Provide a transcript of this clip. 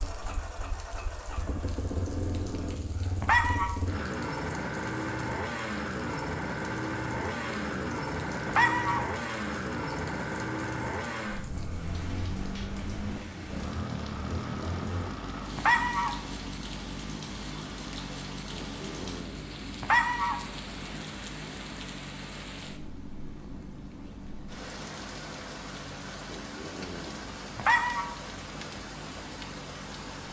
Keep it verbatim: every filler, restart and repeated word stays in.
(no speech)